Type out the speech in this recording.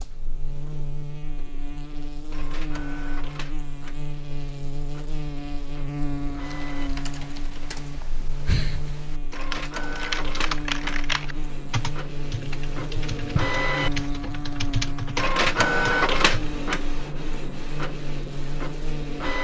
(no speech)